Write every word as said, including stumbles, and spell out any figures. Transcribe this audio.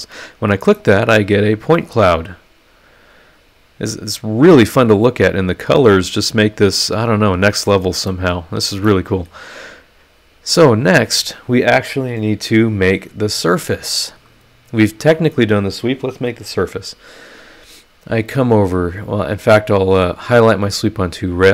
When I click that, I get a point cloud. It's, it's really fun to look at, and the colors just make this, I don't know, next level somehow. This is really cool. So next, we actually need to make the surface. We've technically done the sweep. Let's make the surface. I come over, well, in fact, I'll uh, highlight my sweep onto red.